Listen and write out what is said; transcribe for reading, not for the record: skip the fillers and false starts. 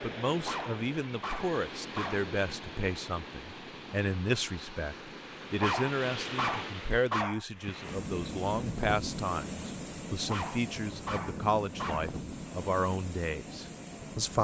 but most of even the poorest did their best to pay something, and in this respect it is interesting to compare the usages of those long-past times with some features of the college life of our own days.